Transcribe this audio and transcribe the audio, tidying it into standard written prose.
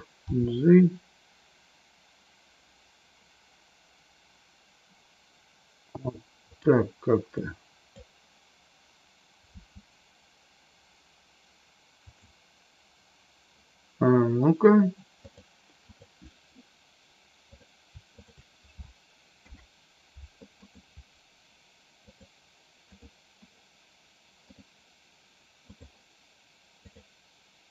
G. Вот так как-то. Ну-ка.